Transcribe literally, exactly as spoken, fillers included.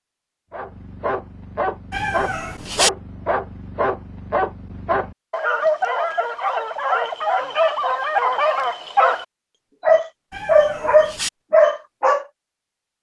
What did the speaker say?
(no speech)